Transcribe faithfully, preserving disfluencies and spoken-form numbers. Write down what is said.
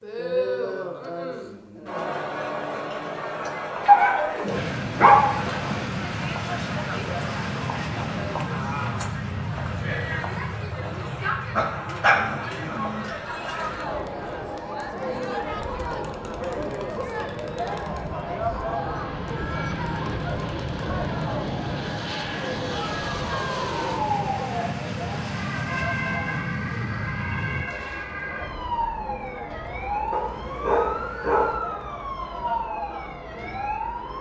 Boo. Mm.